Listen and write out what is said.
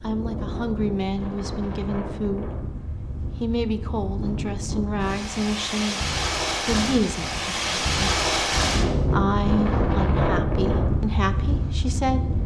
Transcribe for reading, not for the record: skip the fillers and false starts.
I'm like a hungry man who has been given food. He may be cold and dressed in rags and ashamed, but he isn't happy. I'm unhappy. Unhappy? She said.